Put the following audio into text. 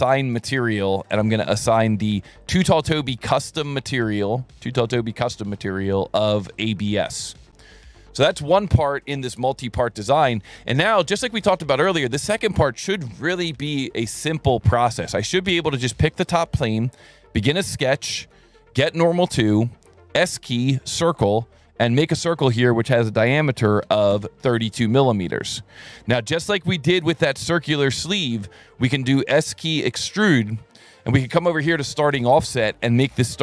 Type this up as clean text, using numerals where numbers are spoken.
assign material, and I'm going to assign the Too Tall Toby custom material of ABS. So that's one part in this multi-part design. And now, just like we talked about earlier, the second part should really be a simple process. I should be able to just pick the top plane, begin a sketch, get normal to, S key, circle, and make a circle here, which has a diameter of 32 millimeters. Now, just like we did with that circular sleeve, we can do S key extrude, and we can come over here to starting offset and make this